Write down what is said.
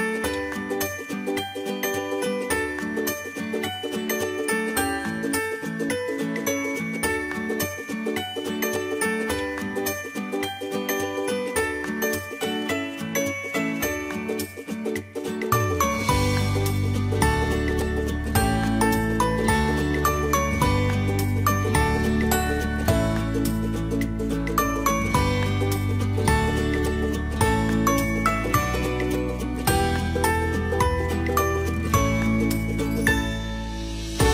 (no speech)